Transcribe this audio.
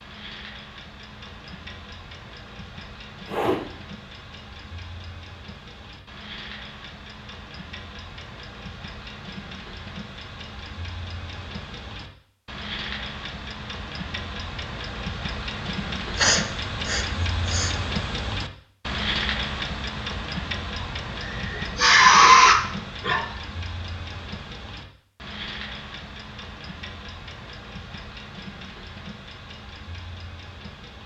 (no speech)